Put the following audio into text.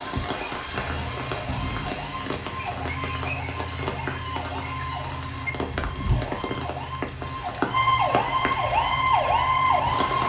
(no speech)